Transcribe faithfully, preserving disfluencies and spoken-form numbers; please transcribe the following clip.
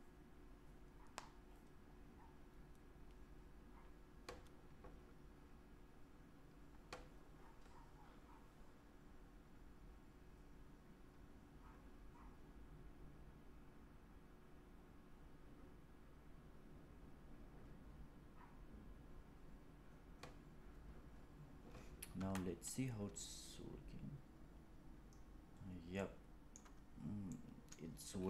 Now let's see how it's working. Yep, mm, it's